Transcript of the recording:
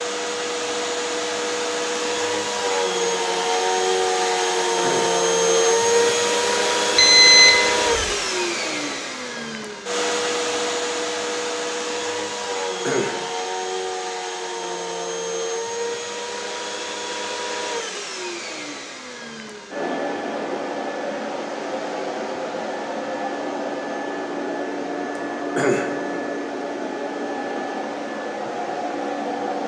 (no speech)